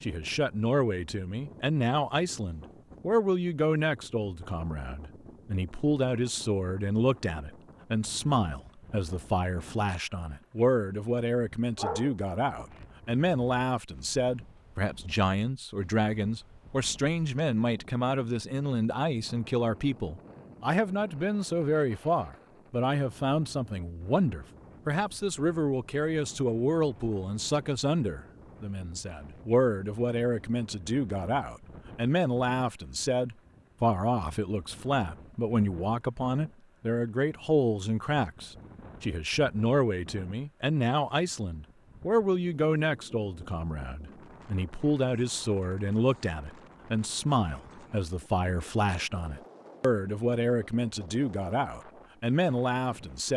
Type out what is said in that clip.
She has shut Norway to me, and now Iceland. Where will you go next, old comrade?" And he pulled out his sword and looked at it, and smiled as the fire flashed on it. Word of what Eric meant to do got out, and men laughed and said, "Perhaps giants or dragons or strange men might come out of this inland ice and kill our people." "I have not been so very far, but I have found something wonderful. Perhaps this river will carry us to a whirlpool and suck us under," the men said. Word of what Eric meant to do got out, and men laughed and said, "Far off it looks flat, but when you walk upon it, there are great holes and cracks. She has shut Norway to me, and now Iceland. Where will you go next, old comrade?" And he pulled out his sword and looked at it, and smiled as the fire flashed on it. Word of what Eric meant to do got out, and men laughed and said,